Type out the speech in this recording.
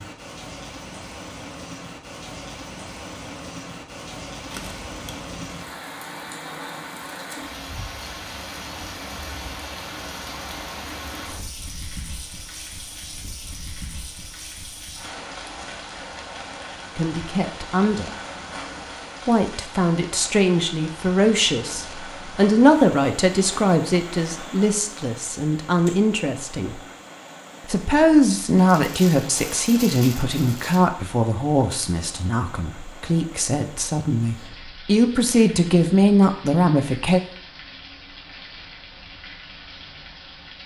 Can be kept under. White found it strangely ferocious, and another writer describes it as listless and uninteresting. Suppose now that you have succeeded in putting the cart before the horse, Mr. Narkom, Cleek said suddenly, you proceed to give me not the ramification.